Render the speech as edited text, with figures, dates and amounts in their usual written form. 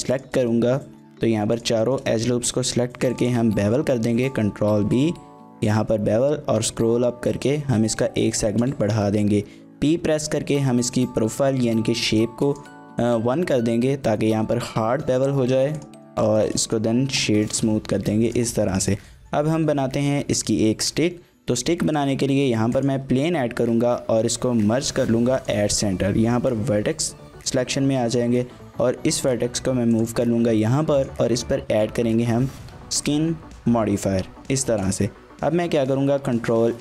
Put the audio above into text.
Select करूँगा तो यहाँ पर चारों एज लूप्स को सिलेक्ट करके हम बेवल कर देंगे, कंट्रोल बी, यहाँ पर बेवल और स्क्रॉल अप करके हम इसका एक सेगमेंट बढ़ा देंगे। पी प्रेस करके हम इसकी प्रोफाइल यानी कि शेप को 1 कर देंगे ताकि यहाँ पर हार्ड बेवल हो जाए और इसको देन शेड स्मूथ कर देंगे इस तरह से। अब हम बनाते हैं इसकी एक स्टिक। तो स्टिक बनाने के लिए यहाँ पर मैं प्लेन ऐड करूँगा और इसको मर्ज कर लूँगा ऐड सेंटर। यहाँ पर वर्टेक्स सिलेक्शन में आ जाएंगे और इस वर्टेक्स को मैं मूव कर लूँगा यहाँ पर और इस पर ऐड करेंगे हम स्किन मॉडिफायर इस तरह से। अब मैं क्या करूँगा, कंट्रोल